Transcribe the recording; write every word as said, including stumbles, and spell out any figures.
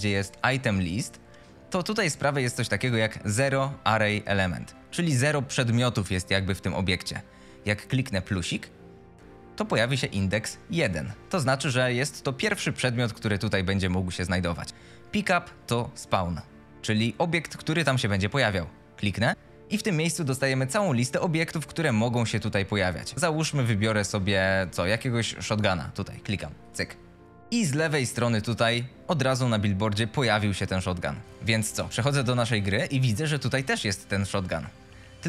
gdzie jest item list, to tutaj z prawej jest coś takiego jak zero array element, czyli zero przedmiotów jest jakby w tym obiekcie. Jak kliknę plusik, to pojawi się indeks jeden. To znaczy, że jest to pierwszy przedmiot, który tutaj będzie mógł się znajdować. Pickup to spawn, czyli obiekt, który tam się będzie pojawiał. Kliknę i w tym miejscu dostajemy całą listę obiektów, które mogą się tutaj pojawiać. Załóżmy, wybiorę sobie co, jakiegoś shotguna. Tutaj klikam, cyk. I z lewej strony tutaj od razu na billboardzie pojawił się ten shotgun. Więc co, przechodzę do naszej gry i widzę, że tutaj też jest ten shotgun.